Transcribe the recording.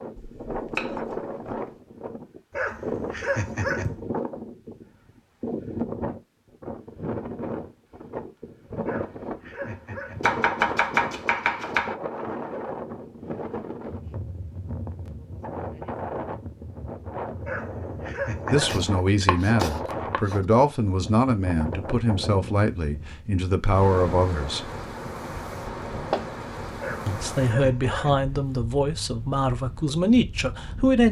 This was no easy matter, for Godolphin was not a man to put himself lightly into the power of others. They heard behind them the voice of Marfa Kuzmanicha, who had